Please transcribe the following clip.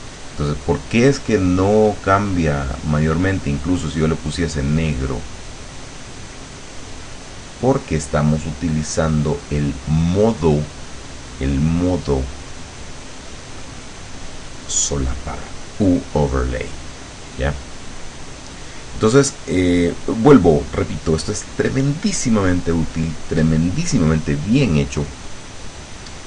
Entonces, ¿por qué es que no cambia mayormente, incluso si yo le pusiese negro? Porque estamos utilizando el modo solapar u overlay, ¿ya? Entonces, repito, esto es tremendísimamente útil, tremendísimamente bien hecho.